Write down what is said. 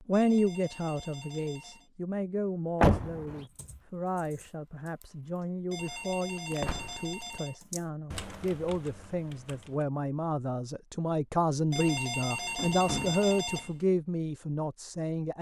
When you get out of the gates, you may go more slowly, for I shall perhaps join you before you get to Torrestiano. Give all the things that were my mother's to my cousin Brigida, and ask her to forgive me for not saying